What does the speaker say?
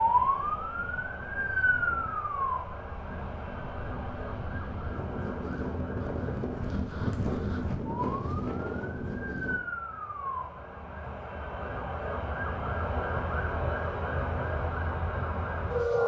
(no speech)